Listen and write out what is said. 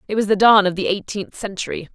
It was the dawn of the 18th century.